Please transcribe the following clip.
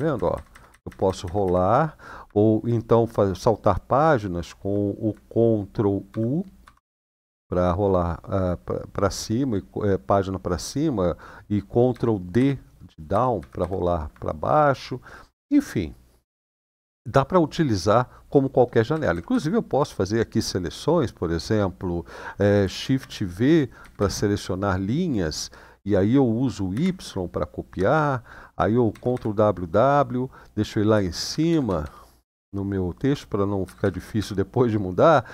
vendo, ó? Eu posso rolar ou então saltar páginas com o Ctrl U para rolar para cima, página para cima, e Ctrl D de down para rolar para baixo. Enfim, dá para utilizar como qualquer janela. Inclusive eu posso fazer aqui seleções, por exemplo, Shift V para selecionar linhas, e aí eu uso o Y para copiar, aí eu Ctrl WW, deixo ele lá em cima no meu texto para não ficar difícil depois de mudar.